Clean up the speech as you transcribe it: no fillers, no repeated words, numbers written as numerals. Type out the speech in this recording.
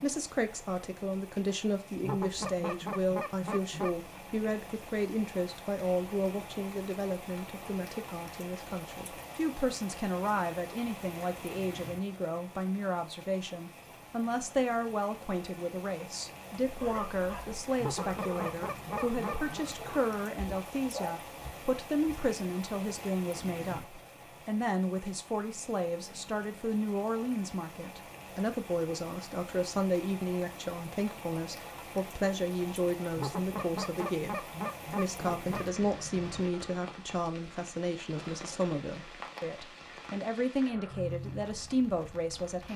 Mrs. Craik's article on the condition of the English stage will, I feel sure, be read with great interest by all who are watching the development of dramatic art in this country. Few persons can arrive at anything like the age of a Negro by mere observation, unless they are well acquainted with the race. Dick Walker, the slave speculator, who had purchased Currer and Althesa, put them in prison until his gain was made up, and then, with his 40 slaves, started for the New Orleans market. Another boy was asked, after a Sunday evening lecture on thankfulness, what pleasure he enjoyed most in the course of the year. Miss Carpenter does not seem to me to have the charm and fascination of Mrs. Somerville. And everything indicated that a steamboat race was at hand.